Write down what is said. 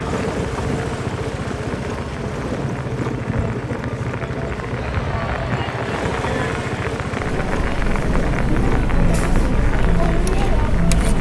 (no speech)